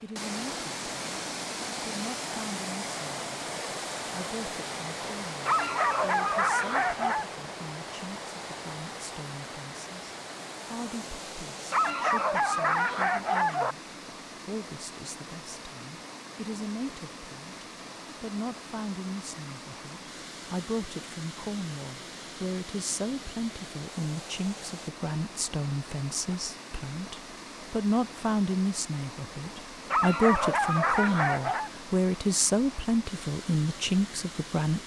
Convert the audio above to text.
It is a necklace, but not found in this world. I bought it from a corner, though it is so plentiful in the chinks of the granite stone faces. Hardy poppies should be sown every early. August is the best time. It is a native plant, but not found in this neighbourhood. I brought it from Cornwall, where it is so plentiful in the chinks of the granite stone fences. Plant, but not found in this neighbourhood. I brought it from Cornwall, where it is so plentiful in the chinks of the granite